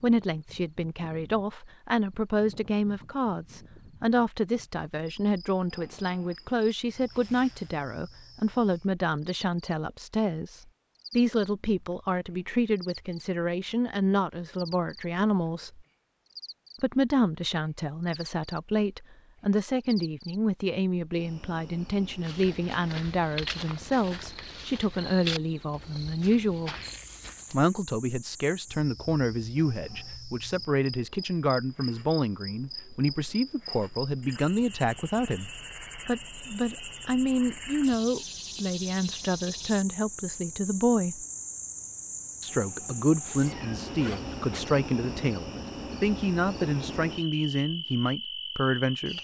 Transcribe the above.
when at length she had been carried off, Anna proposed a game of cards, and after this diversion had drawn to its languid close she said good night to Darrow and followed Madame de Chantelle upstairs. These little people are to be treated with consideration and not as laboratory animals. But Madame de Chantelle never sat up late, and the second evening, with the amiably implied intention of leaving Anna and Darrow to themselves, she took an earlier leave of them than usual. My Uncle Toby had scarce turned the corner of his yew hedge, which separated his kitchen garden from his bowling green, when he perceived the corporal had begun the attack without him. But, I mean, you know... Lady Anstruthers turned helplessly to the boy. Stroke, a good flint and steel, could strike into the tail of it. Think ye not that in striking these in, he might, peradventure,